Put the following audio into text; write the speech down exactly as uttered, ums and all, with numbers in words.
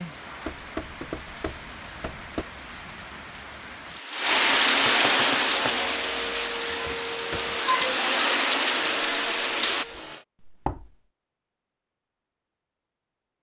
(no speech)